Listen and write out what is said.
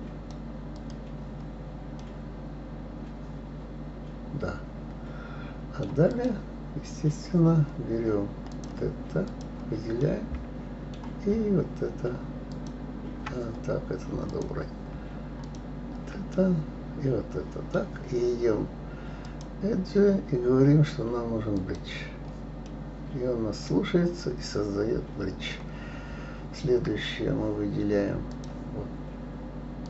Да. А далее, естественно, берем вот это, выделяем, и вот это. Так, это надо убрать. Вот это и вот это. Так, и идем Edge и говорим, что нам нужен бридж. И он нас слушается и создает бридж. Следующее мы выделяем вот